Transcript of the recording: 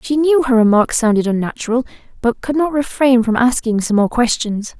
She knew her remark sounded unnatural, but could not refrain from asking some more questions.